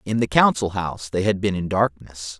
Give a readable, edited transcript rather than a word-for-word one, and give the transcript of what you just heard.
In the council house they had been in darkness.